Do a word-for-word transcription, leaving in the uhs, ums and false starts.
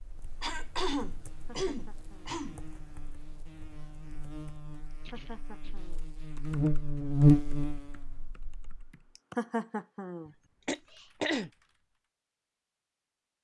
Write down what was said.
(no speech)